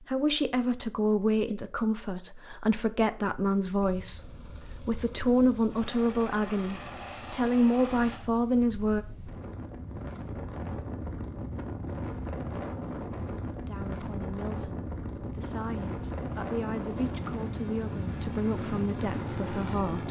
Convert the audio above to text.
How was she ever to go away into comfort and forget that man's voice, with the tone of unutterable agony, telling more by far than his words? Down upon a Milton, the sighing, that the eyes of each called to the other to bring up from the depths of her heart.